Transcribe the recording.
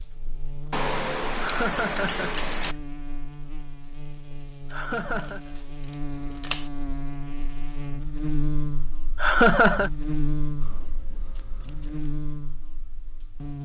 (no speech)